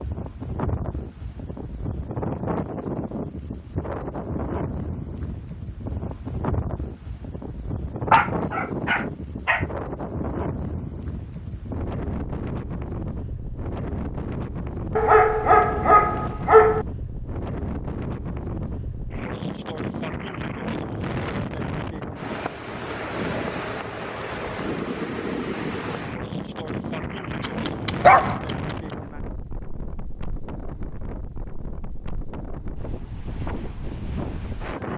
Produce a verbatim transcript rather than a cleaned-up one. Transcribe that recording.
(no speech)